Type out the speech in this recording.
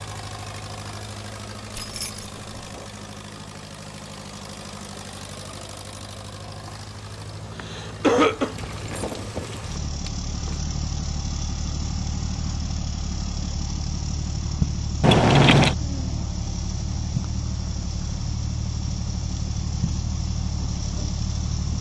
(no speech)